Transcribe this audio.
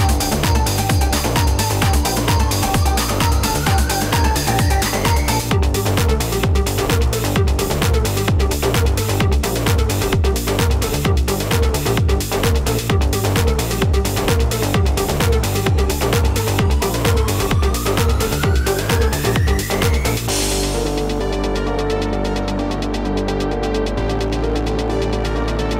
(no speech)